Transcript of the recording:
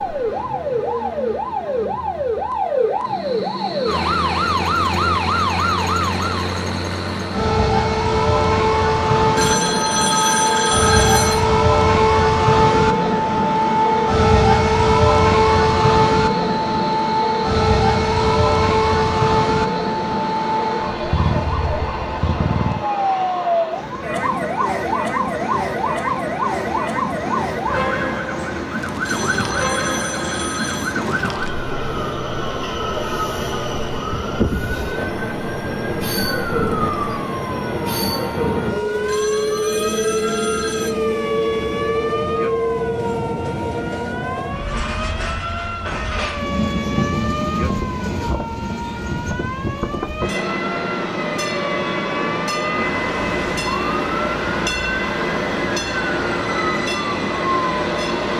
(no speech)